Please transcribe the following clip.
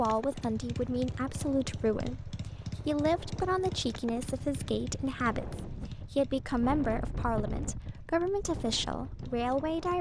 ball with Undie would mean absolute ruin. He lived to put on the cheekiness of his gait and habits. He had become Member of Parliament, government official, railway director,